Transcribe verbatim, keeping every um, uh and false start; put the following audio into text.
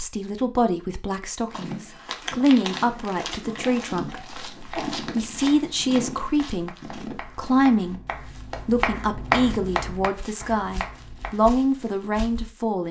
pasty little body with black stockings, clinging upright to the tree trunk. We see that she is creeping, climbing, looking up eagerly toward the sky, longing for the rain to fall